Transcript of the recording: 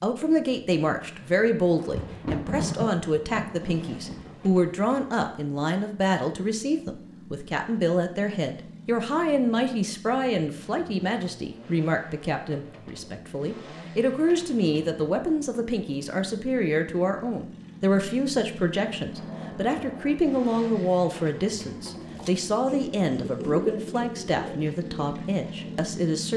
Out from the gate they marched, very boldly, and pressed on to attack the Pinkies, who were drawn up in line of battle to receive them, with Cap'n Bill at their head. "Your high and mighty, spry and flighty majesty," remarked the captain respectfully, "it occurs to me that the weapons of the Pinkies are superior to our own." There were few such projections, but after creeping along the wall for a distance, they saw the end of a broken flagstaff near the top edge. Thus it is